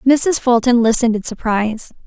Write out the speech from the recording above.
Mrs. Fulton listened in surprise.